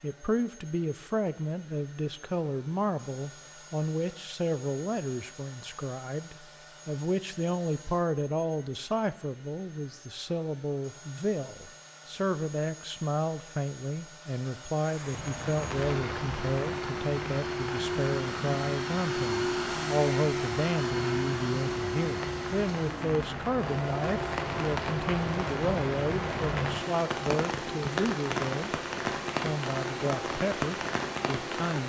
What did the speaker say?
It proved to be a fragment of discolored marble on which several letters were inscribed, of which the only part at all decipherable was the syllable "vil." Servadac smiled faintly, and replied that he felt rather compelled to take up the despairing cry of Antoine, all hope abandoned immediately hearing. "Then with this carving knife you'll continue the railroad from Schlauchburg to Rüdersburg," Tom Bobby dropped pepper with cunning